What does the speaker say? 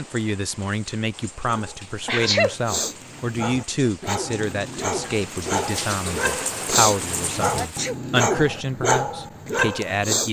for you this morning to make you promise to persuade him yourself? Or do you too consider that to escape would be dishonorable, cowardly, or something? Unchristian, perhaps? Kate added,